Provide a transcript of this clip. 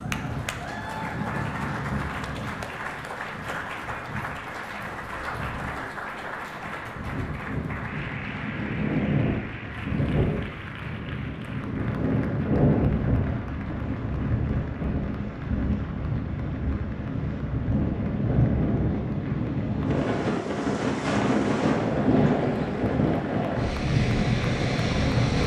(no speech)